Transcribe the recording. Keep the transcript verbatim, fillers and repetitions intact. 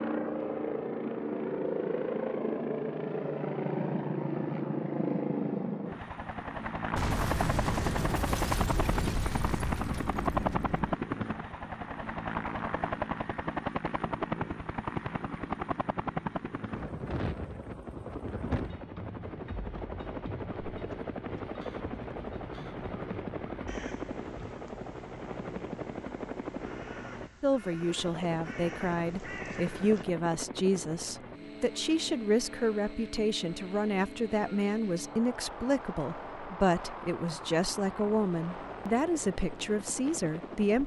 Silver you shall have, they cried, if you give us Jesus. That she should risk her reputation to run after that man was inexplicable, but it was just like a woman. That is a picture of Caesar, the emperor.